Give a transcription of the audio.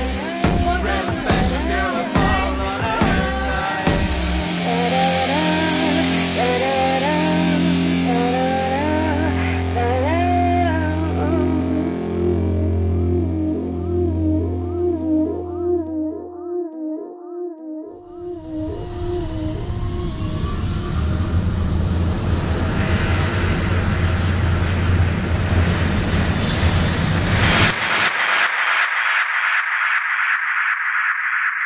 (no speech)